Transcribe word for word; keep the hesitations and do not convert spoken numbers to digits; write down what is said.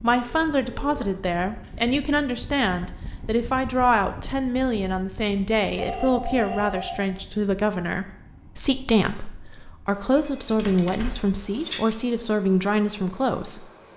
My funds are deposited there, and you can understand that if I draw out ten million on the same day, it will appear rather strange to the governor. Seat damp. Are clothes absorbing wetness from seat, or seat absorbing dryness from clothes?